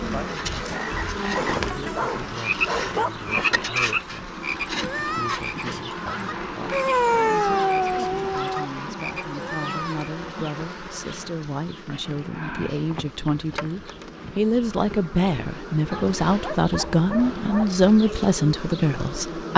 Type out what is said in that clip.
Brother, sister, wife, and children at the age of 22. He lives like a bear, never goes out without his gun, and is only pleasant with the girls.